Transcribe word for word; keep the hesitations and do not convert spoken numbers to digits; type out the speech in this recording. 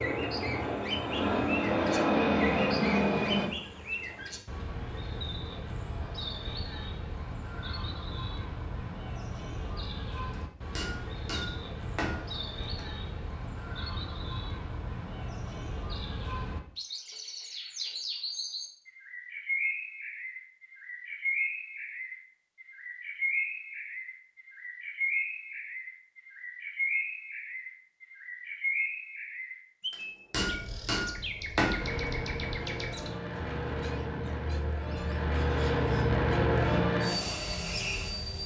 (no speech)